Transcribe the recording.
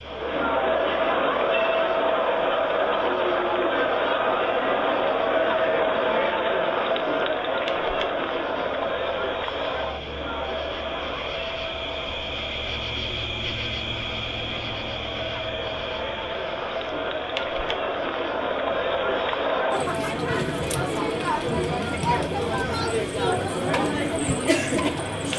(no speech)